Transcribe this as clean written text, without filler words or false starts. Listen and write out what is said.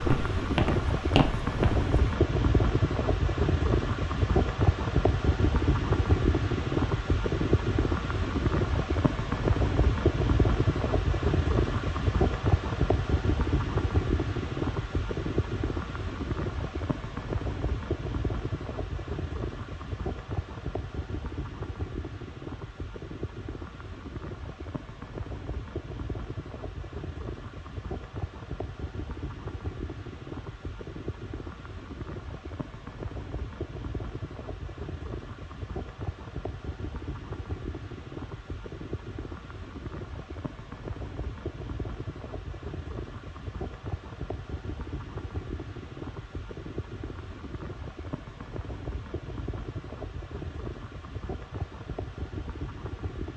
(no speech)